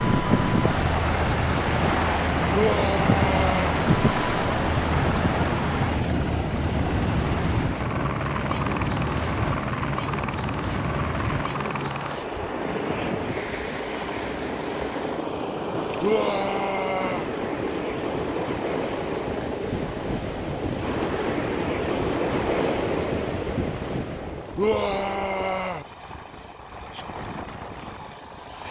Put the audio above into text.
(no speech)